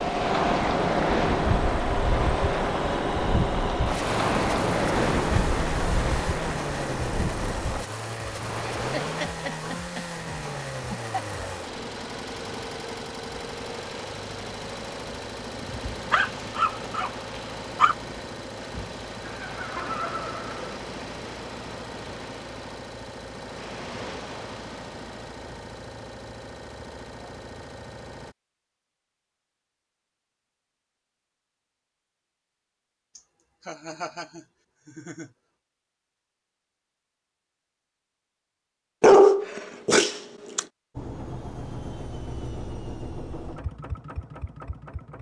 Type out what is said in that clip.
(no speech)